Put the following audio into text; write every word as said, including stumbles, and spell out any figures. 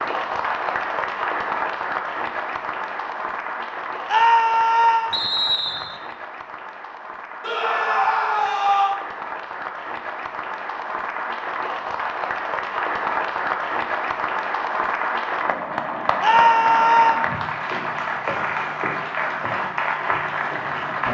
(no speech)